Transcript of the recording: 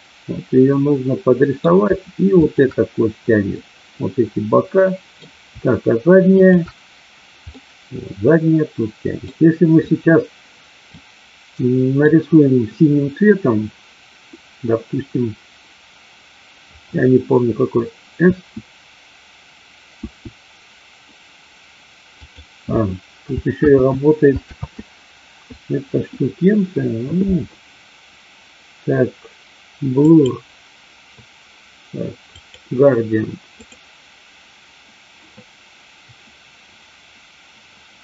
Вот ее нужно подрисовать. И вот эта кость тянет. Вот эти бока. Так, а задняя? Задняя тут тянет. Если мы сейчас нарисуем синим цветом, допустим, я не помню какой S. Тут еще и работает эта штукенция. Ну, так, Blur. Так, Guardian.